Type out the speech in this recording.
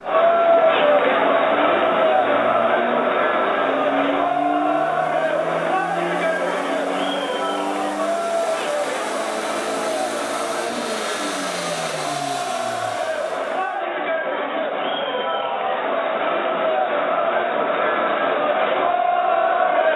(no speech)